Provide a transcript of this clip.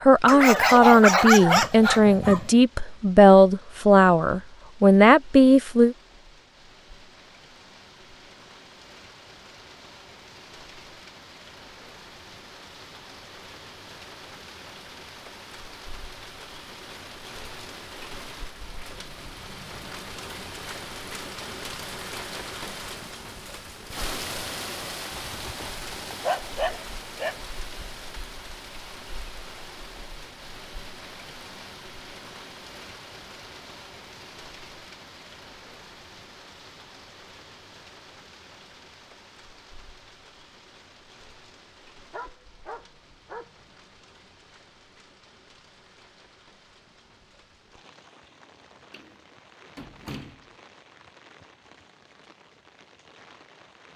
Her eye caught on a bee entering a deep-belled flower. When that bee flew